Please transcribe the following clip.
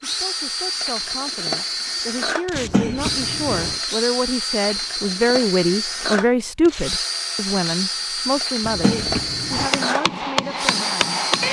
He spoke with such self-confidence that his hearers would not be sure whether what he said was very witty or very stupid. Women, mostly mothers, who having once made up their minds